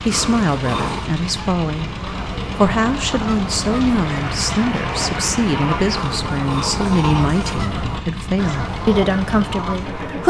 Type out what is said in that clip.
He smiled rather at his folly, for how should one so young and slender succeed in a business wherein so many mighty men had failed? He did uncomfortably.